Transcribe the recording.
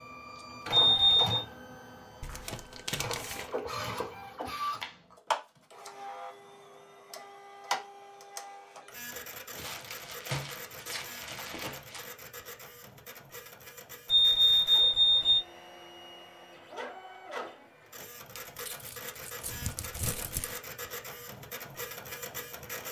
(no speech)